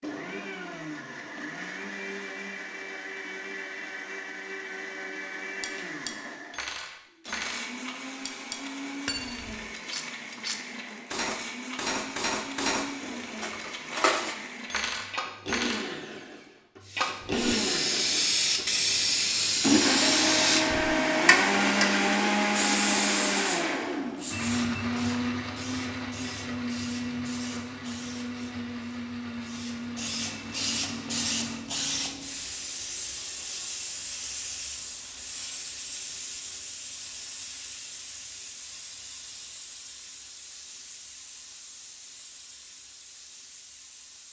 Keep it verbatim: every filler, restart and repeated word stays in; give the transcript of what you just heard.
(no speech)